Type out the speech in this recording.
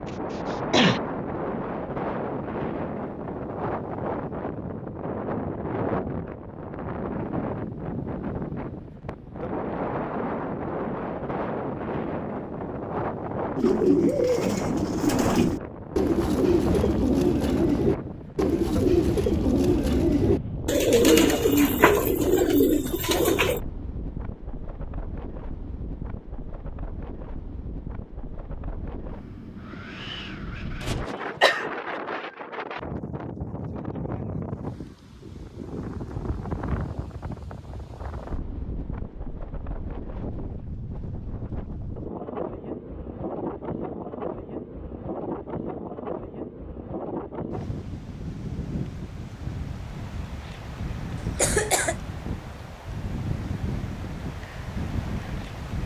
(no speech)